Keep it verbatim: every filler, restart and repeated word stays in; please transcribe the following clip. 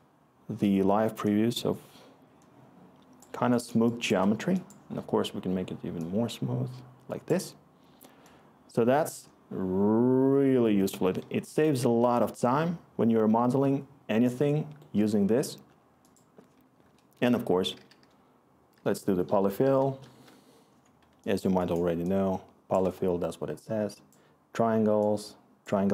the live previews of kind of smooth geometry. And of course, we can make it even more smooth like this. So that's really useful. It, it saves a lot of time when you're modeling anything using this. And of course, let's do the polyfill. As you might already know, polyfill does what it says. Triangles, triangle